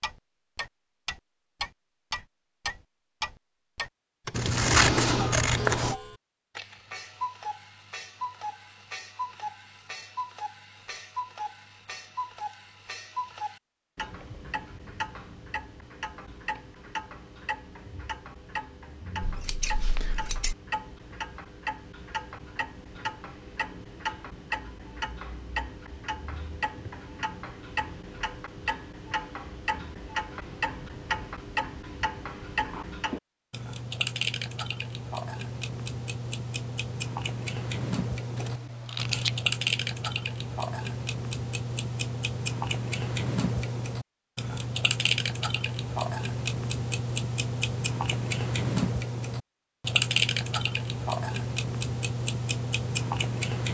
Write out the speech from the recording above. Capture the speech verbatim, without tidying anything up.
(no speech)